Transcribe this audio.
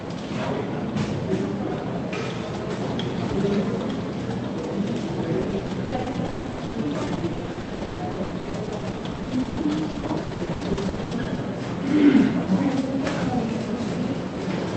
(no speech)